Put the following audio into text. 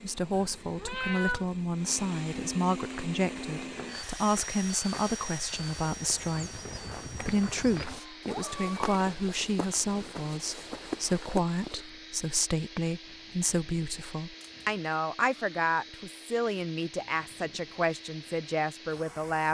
Mr. Horsfall took him a little on one side, as Margaret conjectured, to ask him some other question about the strike, but in truth it was to inquire who she herself was, so quiet, so stately, and so beautiful. "I know, I forgot. 'Twas silly in me to ask such a question," said Jasper with a laugh.